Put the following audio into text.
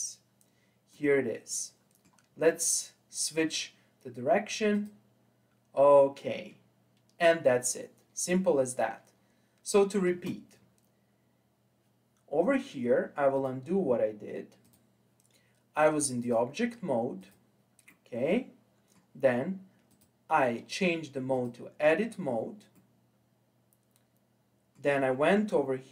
Here it is. Let's switch the direction. Okay, and that's it. Simple as that. So to repeat, over here I will undo what I did. I was in the object mode, okay, then I changed the mode to edit mode, then I went over